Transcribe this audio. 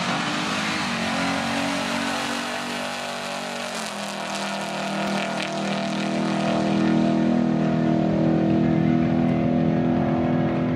(no speech)